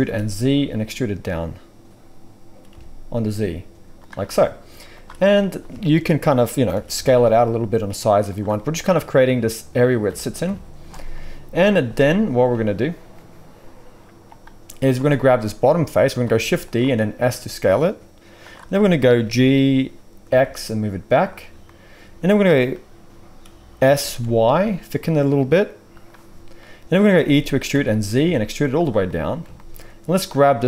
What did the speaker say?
and Z and extrude it down on the Z, like so. And you can kind of, scale it out a little bit on size if you want. We're just kind of creating this area where it sits in. And then what we're gonna do is we're gonna grab this bottom face, we're gonna go Shift D and then S to scale it. Then we're gonna go G, X and move it back. And then we're gonna go S, Y, thicken it a little bit. And then we're gonna go E to extrude and Z and extrude it all the way down. And let's grab this